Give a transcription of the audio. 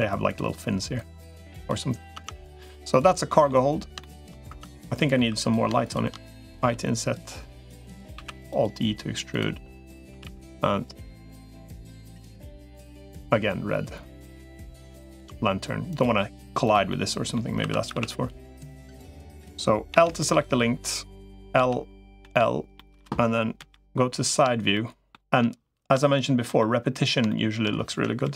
They have like little fins here or something. So that's a cargo hold. I think I need some more lights on it. Height inset, Alt-E to extrude, and again, red lantern. Don't want to collide with this or something. Maybe that's what it's for. So L to select the links, L, and then go to side view. And as I mentioned before, repetition usually looks really good.